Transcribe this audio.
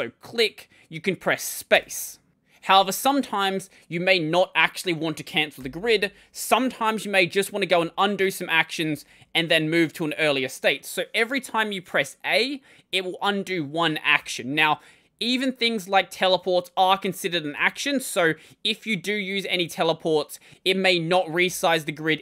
So click, you can press space. However, sometimes you may not actually want to cancel the grid. Sometimes you may just want to go and undo some actions and then move to an earlier state. So every time you press A, it will undo one action. Now, even things like teleports are considered an action, so if you do use any teleports, it may not resize the grid